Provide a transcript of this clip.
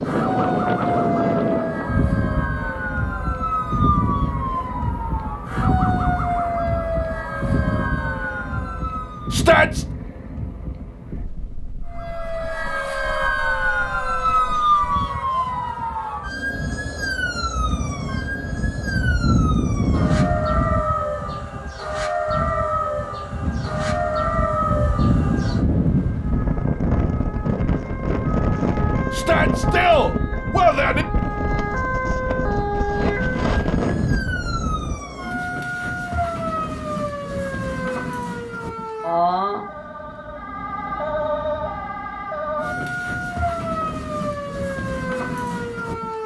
Start! Stand still! Well then...